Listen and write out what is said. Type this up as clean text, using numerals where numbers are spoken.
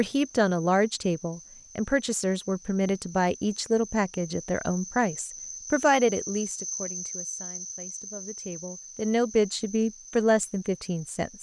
heaped on a large table, and purchasers were permitted to buy each little package at their own price, provided at least according to a sign placed above the table that no bid should be for less than 15 cents.